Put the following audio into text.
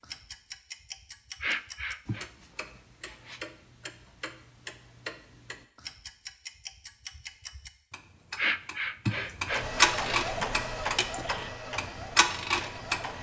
(no speech)